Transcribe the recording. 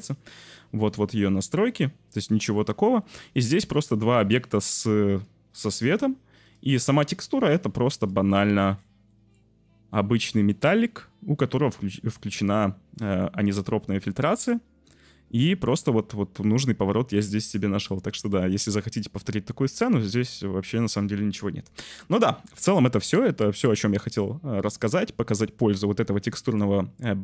Вот ее настройки, то есть ничего такого. И здесь просто два объекта со светом. И сама текстура — это просто банально обычный металлик, у которого включена анизотропная фильтрация. И просто вот нужный поворот я здесь себе нашел. Так что да, если захотите повторить такую сцену, здесь вообще на самом деле ничего нет. Ну да, в целом это все, о чем я хотел рассказать, показать пользу вот этого текстурного